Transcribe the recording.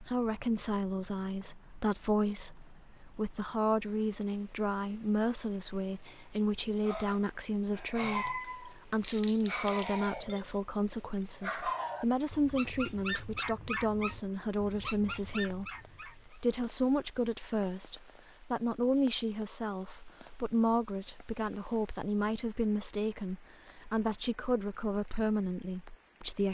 How reconcile those eyes, that voice, with the hard reasoning, dry, merciless way in which he laid down axioms of trade, and serenely followed them out to their full consequences? The medicines and treatment which Dr. Donaldson had ordered for Mrs. Hale did her so much good at first that not only she herself but Margaret began to hope that he might have been mistaken and that she could recover permanently. The